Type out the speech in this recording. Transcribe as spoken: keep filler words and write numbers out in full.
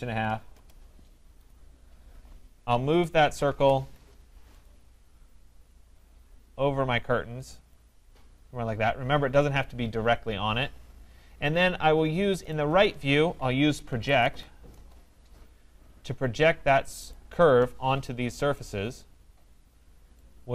and a half. I'll move that circle over my curtains, somewhere like that. Remember, it doesn't have to be directly on it. And then I will use, in the right view, I'll use project to project that curve onto these surfaces.